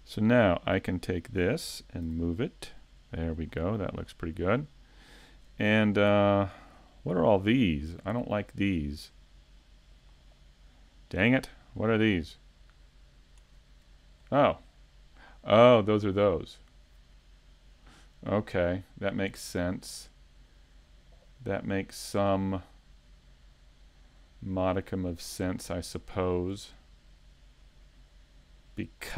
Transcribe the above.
So now I can take this and move it. There we go. That looks pretty good. And what are all these? I don't like these. Dang it. What are these? Oh. Oh, those are those. Okay, that makes sense. That makes some modicum of sense, I suppose. Because